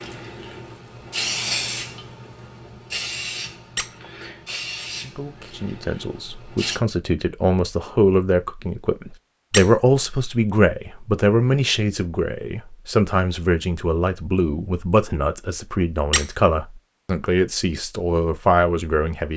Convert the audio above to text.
Simple kitchen utensils, which constituted almost the whole of their cooking equipment. They were all supposed to be grey, but there were many shades of grey, sometimes verging to a light blue with butternut as the predominant color. Presently it ceased, although the fire was growing heavier.